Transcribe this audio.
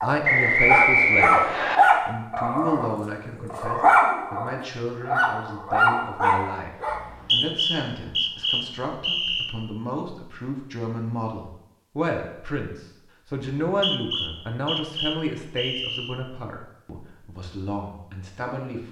I am your faithful slave, and to you alone I can confess that my children are the bane of my life. And that sentence is constructed upon the most approved German model. Well, Prince, so Genoa and Lucca are now just family estates of the Bonaparte, who was long and stubbornly